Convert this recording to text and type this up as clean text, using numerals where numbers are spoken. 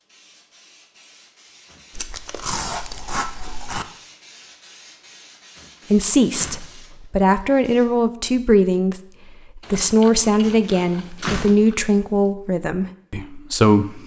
and ceased, but after an interval of 2 breathings, the snore sounded again with a new tranquil rhythm. So